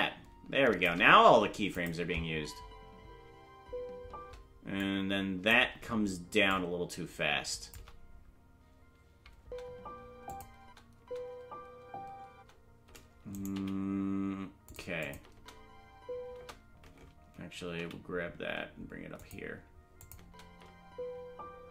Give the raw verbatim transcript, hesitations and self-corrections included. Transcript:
There we go. Now all the keyframes are being used. And then that comes down a little too fast. Mm, okay. Actually, we'll grab that and bring it up here.